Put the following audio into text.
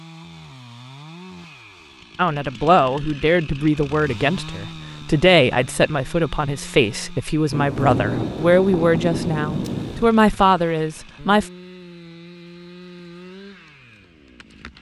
Down at a blow who dared to breathe a word against her. Today I'd set my foot upon his face if he was my brother. Where we were just now, to where my father is,